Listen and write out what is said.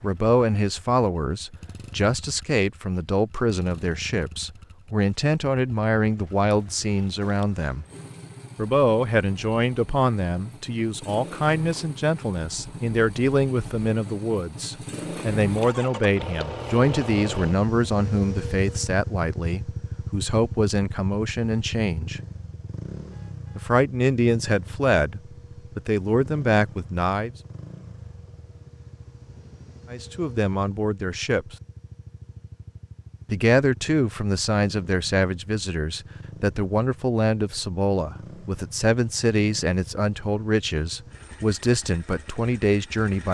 Ribault and his followers, just escaped from the dull prison of their ships, were intent on admiring the wild scenes around them. Ribault had enjoined upon them to use all kindness and gentleness in their dealing with the men of the woods, and they more than obeyed him. Joined to these were numbers on whom the faith sat lightly, whose hope was in commotion and change. The frightened Indians had fled, but they lured them back with knives. Placed 2 of them on board their ships. They gathered, too, from the signs of their savage visitors, that the wonderful land of Cibola, with its 7 cities and its untold riches, was distant but 20 days' journey by